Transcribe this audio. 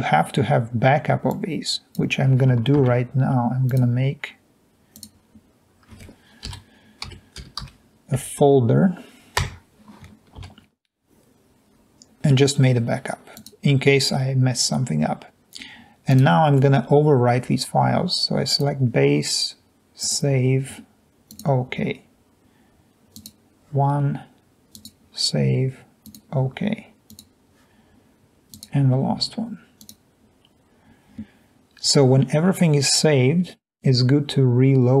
have to have backup of these, which I'm gonna do right now. I'm gonna make a folder and just made a backup in case I mess something up. And now I'm gonna overwrite these files. So I select base, save, OK. 1, save, OK. And the last one. So when everything is saved, it's good to reload